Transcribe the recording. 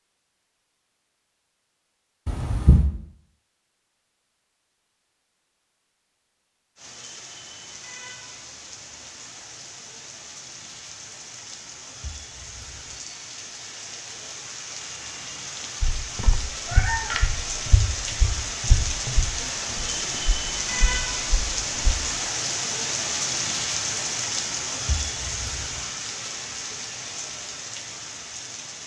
(no speech)